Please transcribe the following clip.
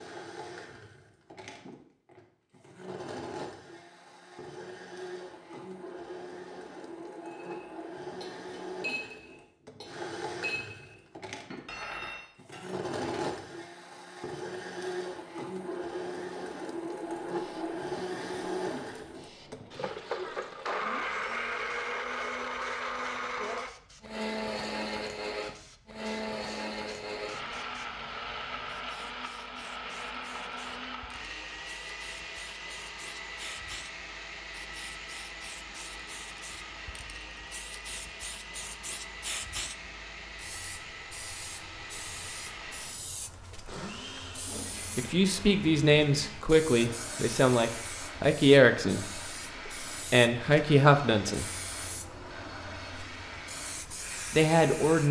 If you speak these names quickly, they sound like Heike Eriksson and Heikki Hafnundsson. They had ordinary